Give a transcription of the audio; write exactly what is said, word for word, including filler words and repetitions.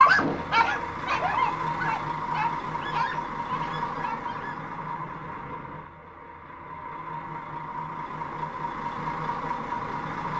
(no speech)